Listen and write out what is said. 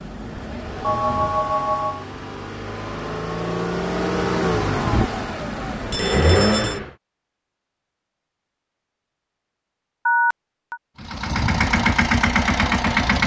(no speech)